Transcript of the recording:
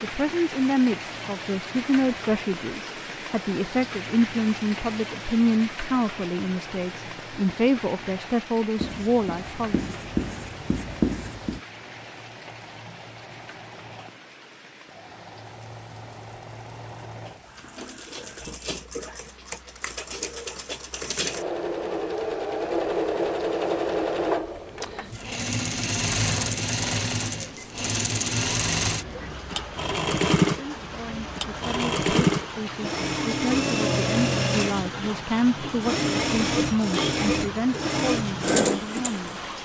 The presence in their midst of the humanoid refugees had the effect of influencing public opinion powerfully in the States in favor of their stepfather's warlike policy. His camp to watch the streets of Mons and prevent the colonists from undermining it.